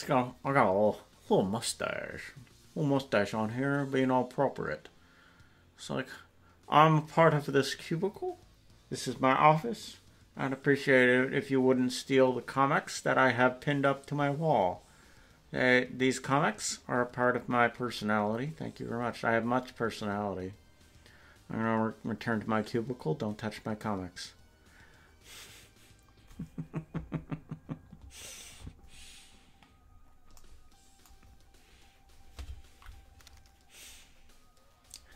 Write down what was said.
I got a little mustache. Little mustache on here, being all appropriate. It's like, I'm a part of this cubicle. This is my office. I'd appreciate it if you wouldn't steal the comics that I have pinned up to my wall. These comics are a part of my personality. Thank you very much. I have much personality. I'm going to return to my cubicle. Don't touch my comics.